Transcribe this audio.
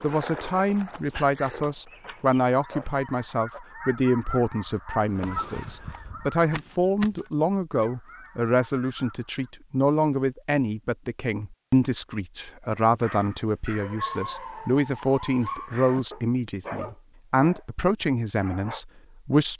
"There was a time," replied Athos, "when I occupied myself with the importance of prime ministers; but I have formed long ago a resolution to treat no longer with any but the king. Indiscreet, rather than to appear useless, Louis XIV. rose immediately, and approaching his Eminence, wished